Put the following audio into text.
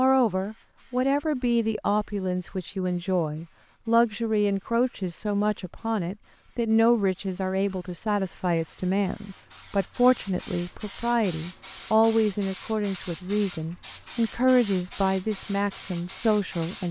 Moreover, whatever be the opulence which you enjoy, luxury encroaches so much upon it that no riches are able to satisfy its demands. But fortunately propriety, always in accordance with reason, encourages by this maxim social and